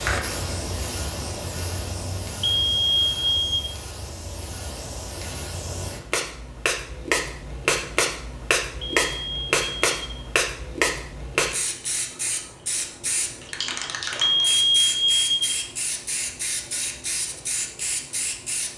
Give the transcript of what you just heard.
(no speech)